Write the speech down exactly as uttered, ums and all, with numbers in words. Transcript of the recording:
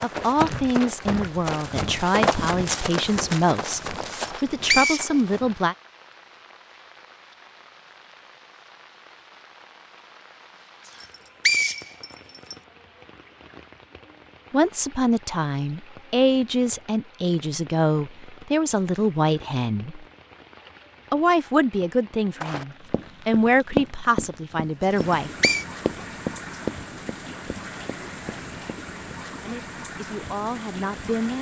Of all things in the world that tried Polly's patience most were the troublesome little black Once upon a time, ages and ages ago, there was a little white hen. A wife would be a good thing for him, and where could he possibly find a better wife? And if, if you all had not been there,